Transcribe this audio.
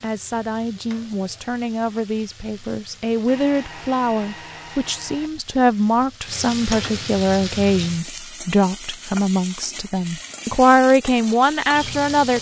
As Sadaijin was turning over these papers, a withered flower, which seems to have marked some particular occasion, dropped from amongst them. Inquiry came one after another